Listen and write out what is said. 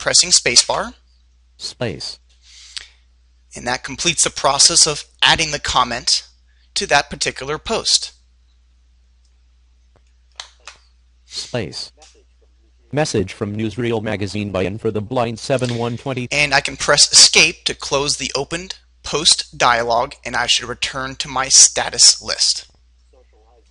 pressing spacebar. Space. And that completes the process of adding the comment to that particular post. Space. Message from Newsreel Magazine by N for the Blind 7/1/20. And I can press escape to close the opened post dialog, and I should return to my status list.